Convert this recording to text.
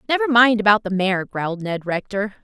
Never mind about the mayor, growled Ned Rector.